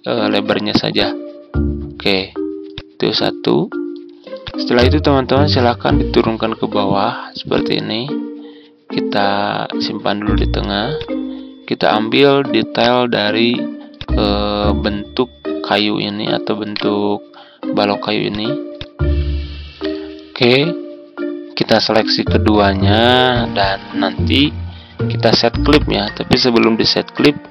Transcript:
lebarnya saja. Oke, itu 1. Setelah itu teman-teman silahkan diturunkan ke bawah seperti ini. Kita simpan dulu di tengah. Kita ambil detail dari bentuk kayu ini atau bentuk balok kayu ini. Oke, kita seleksi keduanya dan nanti kita set clip ya. Tapi sebelum di set clip,